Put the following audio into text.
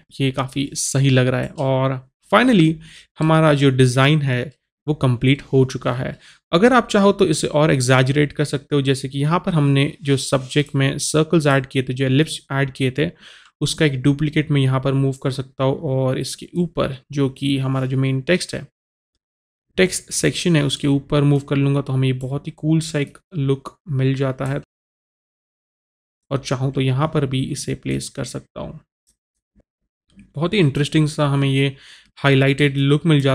ये काफ़ी सही लग रहा है। और फाइनली हमारा जो डिज़ाइन है वो कंप्लीट हो चुका है। अगर आप चाहो तो इसे और एग्जैजरेट कर सकते हो, जैसे कि यहाँ पर हमने जो सब्जेक्ट में सर्कल्स ऐड किए थे, जो एलिप्स ऐड किए थे, उसका एक डुप्लीकेट मैं यहाँ पर मूव कर सकता हूँ और इसके ऊपर जो कि हमारा जो मेन टेक्स्ट है, टेक्स्ट सेक्शन है, उसके ऊपर मूव कर लूँगा तो हमें ये बहुत ही कूल सा एक लुक मिल जाता है। और चाहूँ तो यहाँ पर भी इसे प्लेस कर सकता हूँ। बहुत ही इंटरेस्टिंग सा हमें ये हाईलाइटेड लुक मिल जाता है।